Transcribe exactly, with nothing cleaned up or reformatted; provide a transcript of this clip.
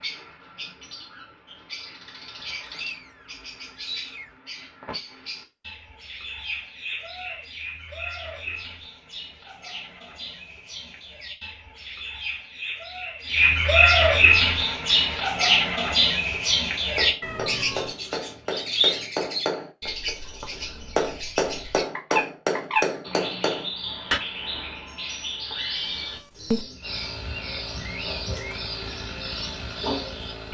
(no speech)